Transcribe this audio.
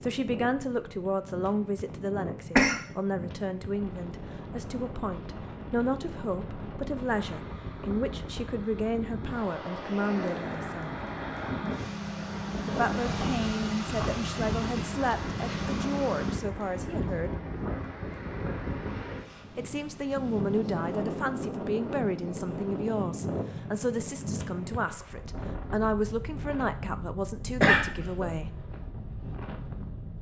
So she began to look towards a long visit to the Lennoxes on their return to England as to a point, no not of hope, but of leisure, in which she could regain her power and command over herself. The butler came and said that Miss Schlegel had slept at the George, so far as he had heard. It seems the young woman who died had a fancy for being buried in something of yours, and so the sisters come to ask for it, and I was looking for a nightcap that wasn't too good to give away.